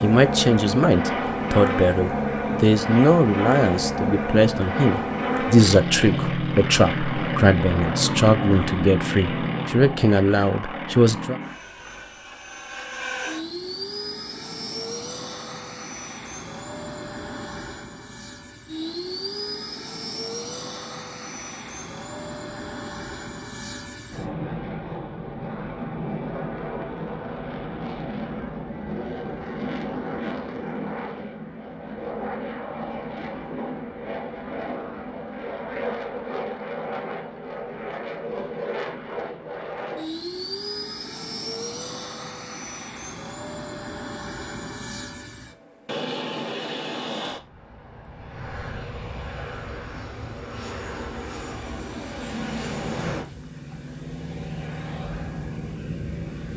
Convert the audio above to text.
He might change his mind, thought Beryl. There is no reliance to be placed on him. This is a trick, a trap, cried Bernard, struggling to get free. Shrieking aloud, she was dragged.